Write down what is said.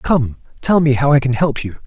Come, tell me how I can help you.